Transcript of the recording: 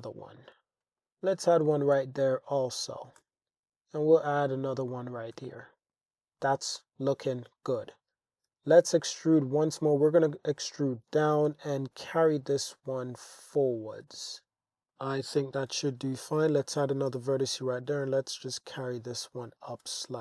one. Let's add one right there also. And we'll add another one right here. That's looking good. Let's extrude once more. We're going to extrude down and carry this one forwards. I think that should do fine. Let's add another vertex right there, and let's just carry this one up slightly.